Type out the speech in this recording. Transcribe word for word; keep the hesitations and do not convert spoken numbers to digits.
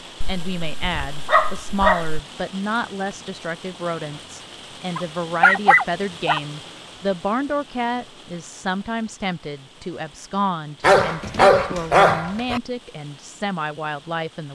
and we may add, the smaller but not less destructive rodents, and a variety of feathered game, the barn door cat is sometimes tempted to abscond and take to a romantic and semi-wild life in the